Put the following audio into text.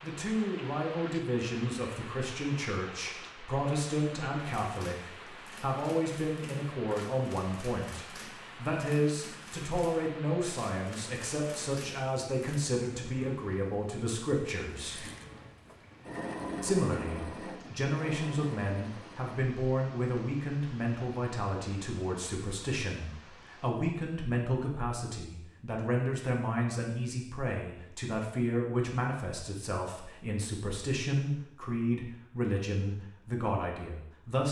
The two rival divisions of the Christian Church, Protestant and Catholic, have always been in accord on one point. That is, to tolerate no science except such as they consider to be agreeable to the Scriptures. Similarly, generations of men have been born with a weakened mental vitality towards superstition, a weakened mental capacity that renders their minds an easy prey to that fear which manifests itself in superstition, creed, religion, the God idea. Thus,